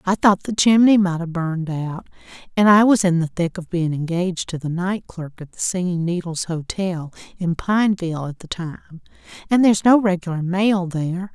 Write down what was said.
I thought the chimney might have burned out, and I was in the thick of being engaged to the night clerk at the Singing Needles Hotel in Pineville at the time, and there's no regular mail there.